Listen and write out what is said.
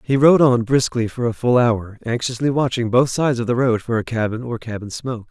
He rode on briskly for a full hour, anxiously watching both sides of the road for a cabin or cabin smoke.